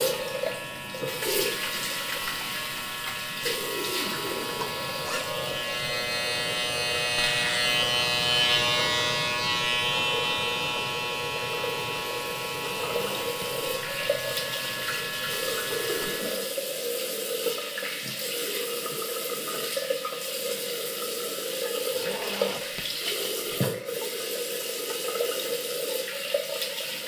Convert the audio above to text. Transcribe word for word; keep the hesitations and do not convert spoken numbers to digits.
(no speech)